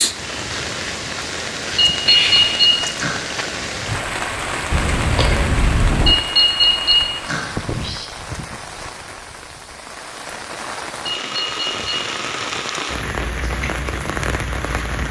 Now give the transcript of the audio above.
(no speech)